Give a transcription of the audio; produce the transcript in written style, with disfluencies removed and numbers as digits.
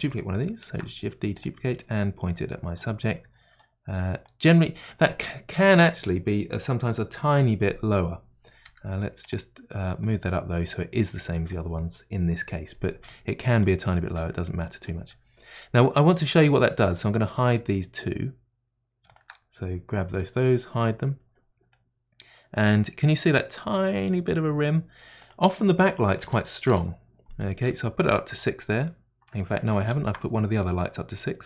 duplicate one of these. So Shift D to duplicate and point it at my subject. Generally, that can actually be sometimes a tiny bit lower. Let's just move that up though, so it is the same as the other ones in this case, but it can be a tiny bit lower. It doesn't matter too much. Now I want to show you what that does, so I'm going to hide these two. So grab those, hide them. And can you see that tiny bit of a rim? Often the backlight's quite strong. Okay, so I put it up to 6 there. In fact, no, I haven't. I've put one of the other lights up to 6.